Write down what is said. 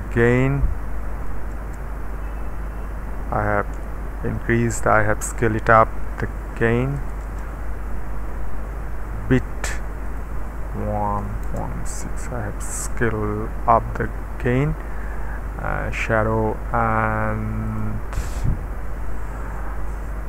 gain, I have increased, I have scaled it up, the gain, bit 1.6, I have scaled up the gain, shadow and